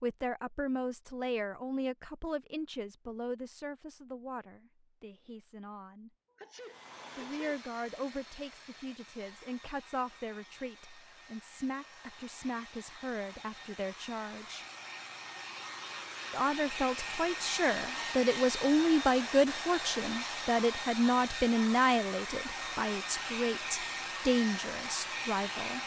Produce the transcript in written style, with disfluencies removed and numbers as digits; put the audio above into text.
With their uppermost layer only a couple of inches below the surface of the water, they hasten on. The rear guard overtakes the fugitives and cuts off their retreat, and smack after smack is heard after their charge. The otter felt quite sure that it was only by good fortune that it had not been annihilated by its great, dangerous rival.